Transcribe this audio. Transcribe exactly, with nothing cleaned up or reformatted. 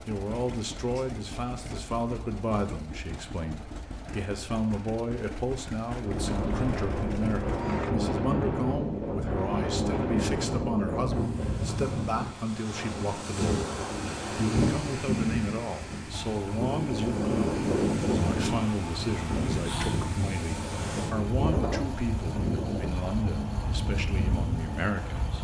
They were all destroyed as fast as Father could buy them, she explained. He has found the boy a post now with some printer in America. Missus Bundercombe, with her eyes steadily fixed upon her husband, stepped back until she'd locked the door. You can come without a name at all, so long as you know, was my final decision as I took my leave. Our one or two people in London, especially among the Americans,